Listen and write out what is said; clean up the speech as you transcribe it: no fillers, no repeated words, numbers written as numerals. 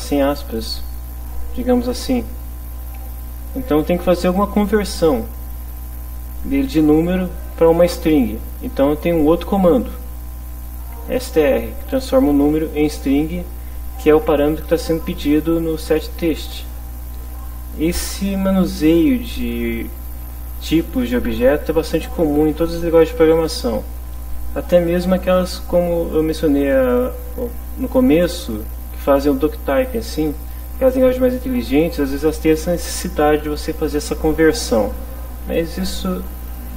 sem aspas, digamos assim. Então tem que fazer alguma conversão dele de número para uma string. Então eu tenho um outro comando, str, que transforma o número em string, que é o parâmetro que está sendo pedido no setText. Esse manuseio de tipos de objeto é bastante comum em todas as linguagens de programação, até mesmo aquelas como eu mencionei no começo, que fazem o doctype assim, aquelas linguagens mais inteligentes. Às vezes elas têm essa necessidade de você fazer essa conversão, mas isso